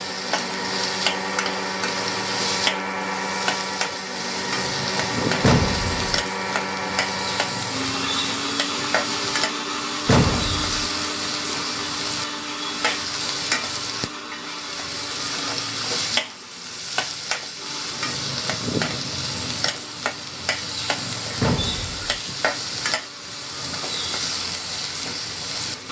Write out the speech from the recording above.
(no speech)